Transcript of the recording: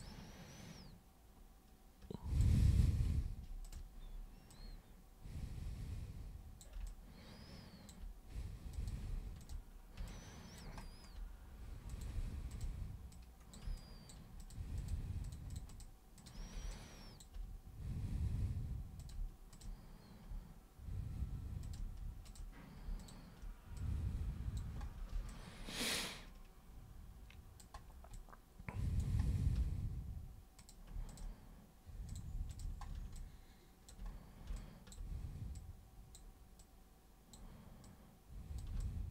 (no speech)